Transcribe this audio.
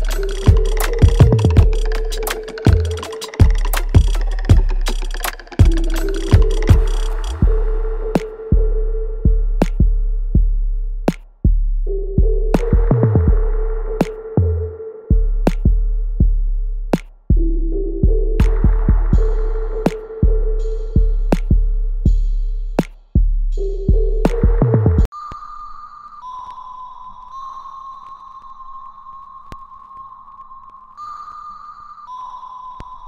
(no speech)